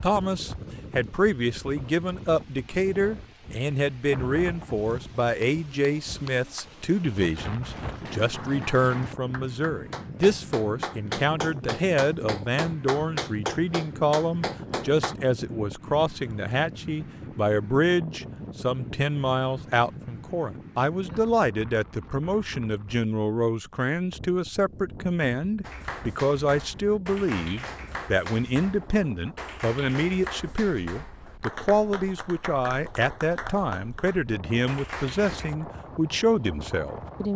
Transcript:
Thomas had previously given up Decatur and had been reinforced by A.J. Smith's 2 divisions just returned from Missouri. This force encountered the head of Van Dorn's retreating column just as it was crossing the Hatchie by a bridge some 10 miles out from Corinth. I was delighted at the promotion of General Rosecrans to a separate command, because I still believe that when independent of an immediate superior, the qualities which I, at that time, credited him with possessing would show themselves.